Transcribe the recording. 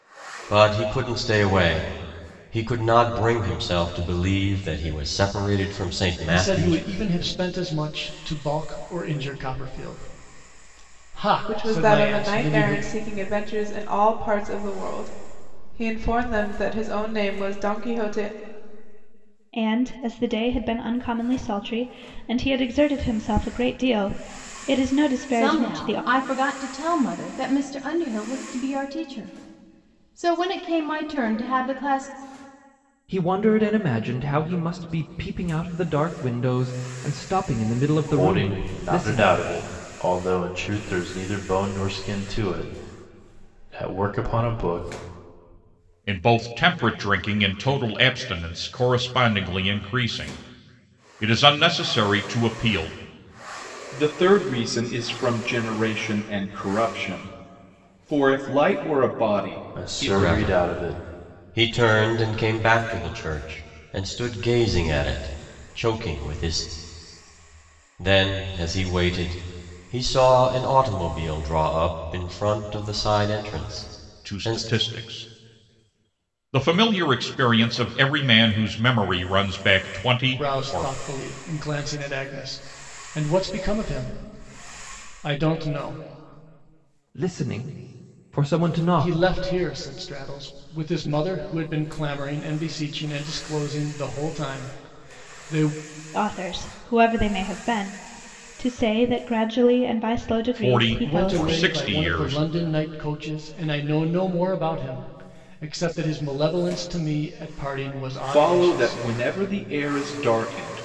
But he couldn't stay away. He could not bring himself to believe that he was separated from St. Matthew's. He said he would even have spent as much to balk or injure Copperfield. Ha! Which was that of a knight-errant seeking adventures in all parts of the world. He informed them that his own name was Don Quixote. And, as the day had been uncommonly sultry, and he had exerted himself a great deal, it is no disparagement to the... I forgot to tell Mother that Mr. Underhill was to be our teacher. So when it came my turn to have the class... He wondered and imagined how he must be peeping out of the dark windows and stopping in the middle of the room. Not a doubt of it, although in truth there's neither bone nor skin to it. At work upon a book... In both temperate drinking and total abstinence correspondingly increasing. It is unnecessary to appeal. The third reason is from generation and corruption. For if light were a body... A read out of it. He turned and came back to the church, and stood gazing at it, choking with his... Then, as he waited, he saw an automobile draw up in front of the side entrance. To statistics. The familiar experience of every man whose memory runs back 20... Browsed thoughtfully, and glancing at Agnes. And what's become of him? I don't know. Listening for someone to knock. He left here, said Straddles, with his mother, who had been clamoring and beseeching and disclosing the whole time. They... Authors, whoever they may have been, to say that gradually and by slow degrees 40 or 60 years. One of the London night coaches, and I know no more about him, except that his malevolence to me at parting was... Follow that whenever the air is darkened,